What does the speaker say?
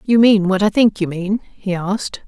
"You mean what I think you mean?" he asked.